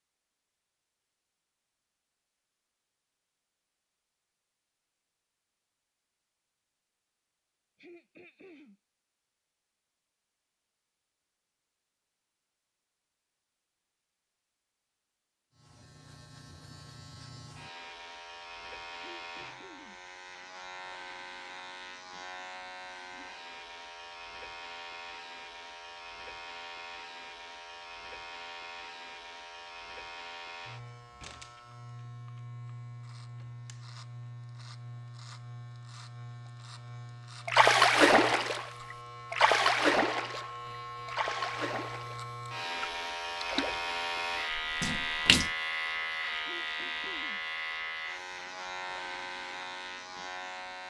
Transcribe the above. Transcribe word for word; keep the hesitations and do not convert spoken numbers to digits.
(no speech)